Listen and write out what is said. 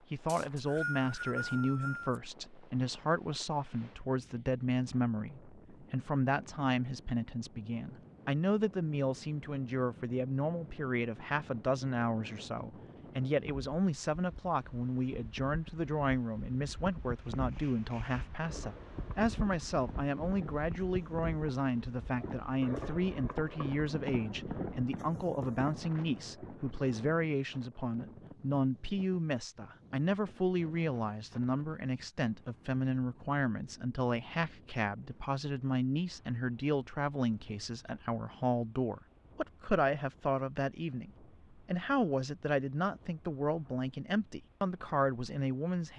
He thought of his old master as he knew him first, and his heart was softened towards the dead man's memory, and from that time his penitence began. I know that the meal seemed to endure for the abnormal period of 6 hours or so, and yet it was only 7 o'clock when we adjourned to the drawing-room, and Miss Wentworth was not due until 7:30. As for myself, I am only gradually growing resigned to the fact that I am 33 years of age, and the uncle of a bouncing niece, who plays variations upon non più mesta. I never fully realized the number and extent of feminine requirements until a hack cab deposited my niece and her deal traveling cases at our hall door. What could I have thought of that evening? And how was it that I did not think the world blank and empty? On the card was in a woman's